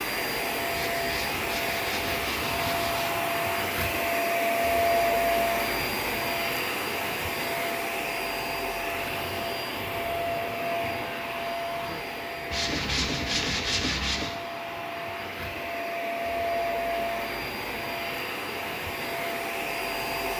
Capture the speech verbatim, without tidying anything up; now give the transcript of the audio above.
(no speech)